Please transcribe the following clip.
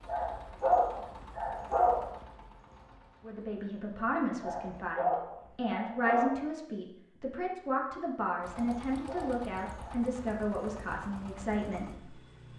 where the baby hippopotamus was confined, and, rising to his feet, the prince walked to the bars and attempted to look out and discover what was causing the excitement.